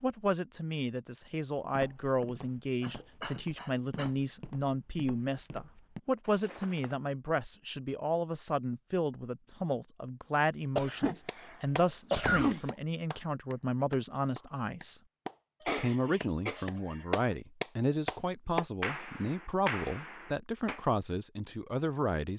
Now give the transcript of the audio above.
What was it to me that this hazel-eyed girl was engaged to teach my little niece non più mesta? What was it to me that my breast should be all of a sudden filled with a tumult of glad emotions, and thus shrink from any encounter with my mother's honest eyes? Came originally from one variety, and it is quite possible, nay probable, that different crosses into other varieties